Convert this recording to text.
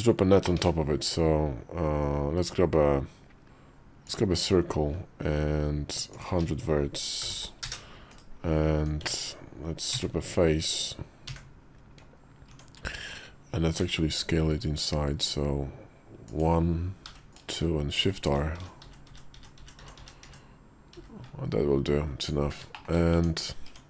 drop a net on top of it. So let's grab a circle and 100 verts, and let's strip a face, and let's actually scale it inside. So 1, 2, and Shift R. Well, that will do. It's enough. And